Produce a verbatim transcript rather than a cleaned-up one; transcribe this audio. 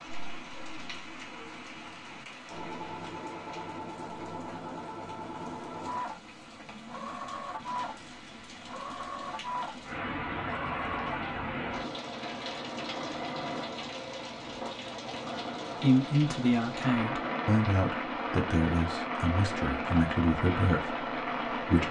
In, into the arcade. Find out that there is a mystery connected with her birth, which